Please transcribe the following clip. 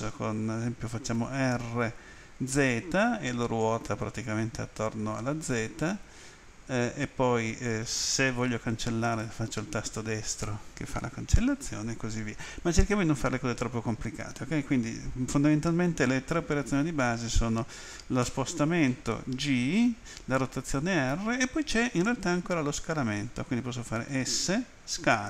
con ad esempio facciamo RZ e lo ruota praticamente attorno alla Z, e poi se voglio cancellare faccio il tasto destro che fa la cancellazione e così via, ma cerchiamo di non fare cose troppo complicate, ok? Quindi fondamentalmente le 3 operazioni di base sono lo spostamento G, la rotazione R, e poi c'è in realtà ancora lo scalamento, quindi posso fare S scala